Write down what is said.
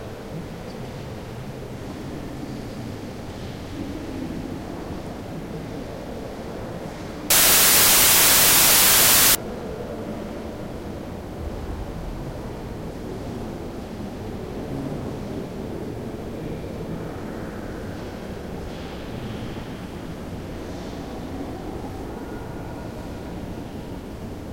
(no speech)